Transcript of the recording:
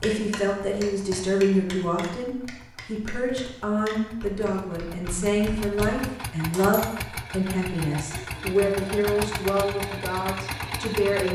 If he felt that he was disturbing her too often, he perched on the dogwood and sang for life and love and happiness. Where the heroes dwell with the gods to bear a